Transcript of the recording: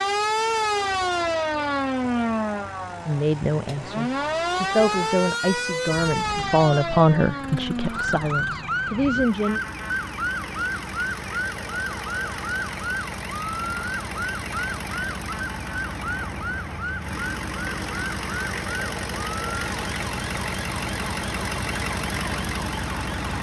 He made no answer. She felt as though an icy garment had fallen upon her, and she kept silence. To these